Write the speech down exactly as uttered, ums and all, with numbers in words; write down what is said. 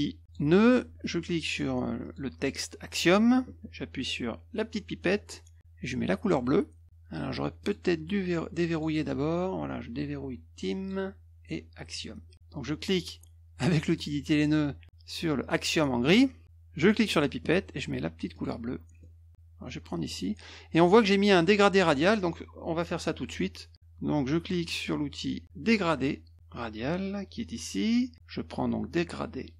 nœud, je clique sur le texte Axiom, j'appuie sur la petite pipette, et je mets la couleur bleue. Alors j'aurais peut-être dû déverrouiller d'abord, voilà, je déverrouille Team et Axiom. Donc je clique avec l'utilité les nœuds sur le Axiom en gris, je clique sur la pipette et je mets la petite couleur bleue. Alors je vais prendre ici, et on voit que j'ai mis un dégradé radial, donc on va faire ça tout de suite. Donc je clique sur l'outil dégradé radial qui est ici, je prends donc dégradé